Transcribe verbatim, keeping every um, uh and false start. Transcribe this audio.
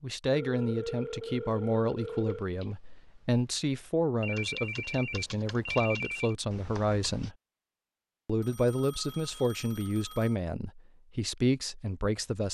We stagger in the attempt to keep our moral equilibrium, and see forerunners of the tempest in every cloud that floats on the horizon. Polluted by the lips of misfortune be used by man. He speaks and breaks the vessel.